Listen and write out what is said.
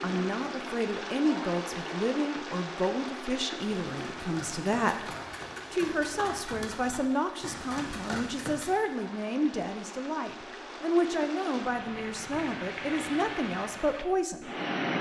I'm not afraid of any boats with living or bold fish either when it comes to that. She herself swears by some noxious compound which is absurdly named Daddy's Delight, and which I know by the mere smell of it, it is nothing else but poison.